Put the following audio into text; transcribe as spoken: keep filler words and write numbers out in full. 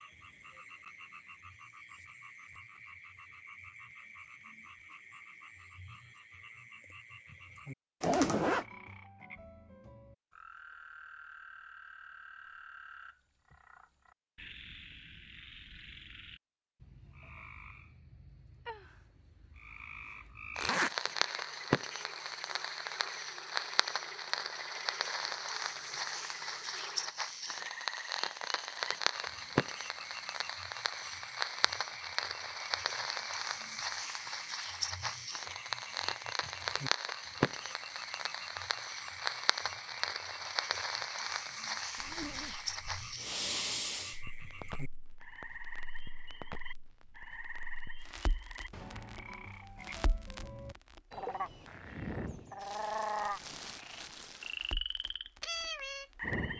(no speech)